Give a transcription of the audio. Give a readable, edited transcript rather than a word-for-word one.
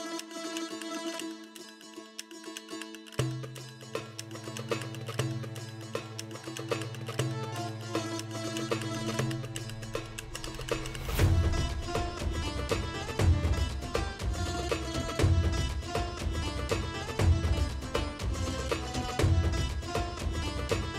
(no speech)